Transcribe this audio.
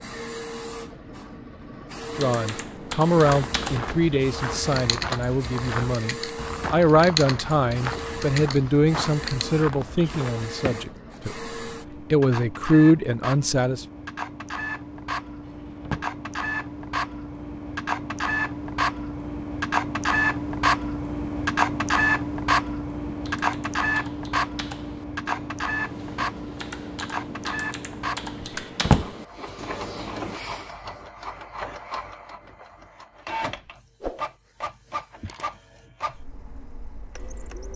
Ron, come around in 3 days and sign it, and I will give you the money. I arrived on time, but had been doing some considerable thinking on the subject. It was a crude and unsatisfactory